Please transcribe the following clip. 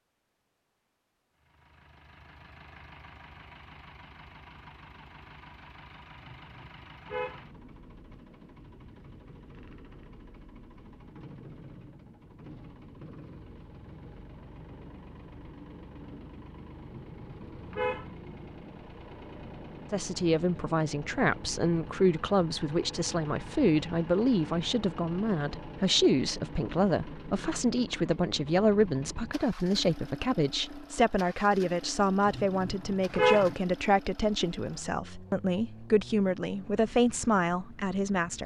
Necessity of improvising traps and crude clubs with which to slay my food, I believe I should have gone mad. Her shoes, of pink leather, are fastened each with a bunch of yellow ribbons puckered up in the shape of a cabbage. Stepan Arkadyevitch saw Matvey wanted to make a joke and attract attention to himself, good-humouredly, with a faint smile, at his master.